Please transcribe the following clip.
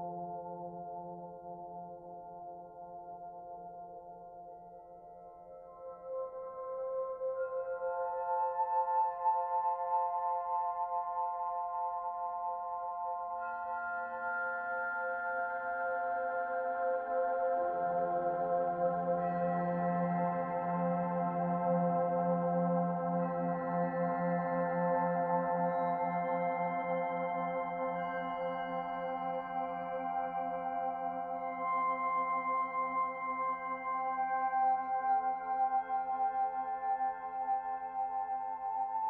(no speech)